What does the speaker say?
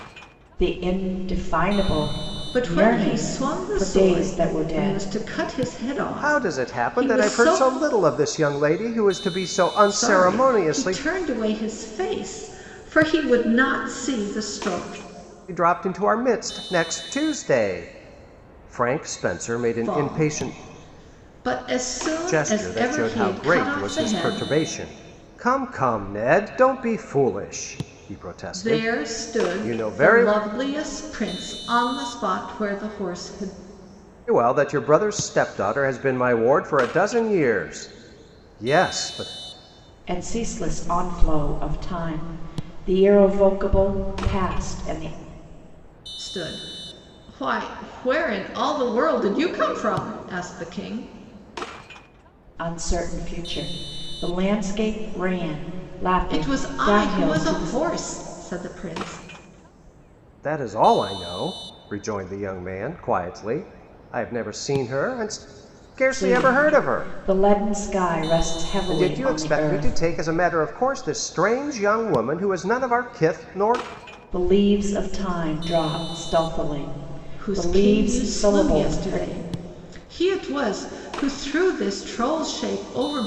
The indefinable but when he swung the sword, days that were dead. He was to cut his head off. How does it happen that I've heard so little of this young lady who is to be so unceremoniously... He turned away his face, for he would not see the stroke. He dropped into our midst next Tuesday. Frank Spencer made an impatient gesture that showed how great was his perturbation. Come, Ned, don't be foolish, he protested. There stood the loveliest prince on the spot where the horse had... Well, that your brother's stepdaughter has been my ward for 12 years. Yes, but... And ceaseless onflow of time, the irrevocable past and the... Stood. Why, where in all the world did you come from? Asked the king. Uncertain future. The landscape ran, laughing. It was I who was a horse, said the prince. That is all I know, rejoined the young man quietly. I have never seen her and scarcely ever heard of her. The leaden sky rests heavily on the earth. Did you expect me to take as a matter of course this strange young woman who is none of our kith nor... The leaves of time drop stealthily. Whose the leaves syllables yesterday. He it was who threw this troll's shape over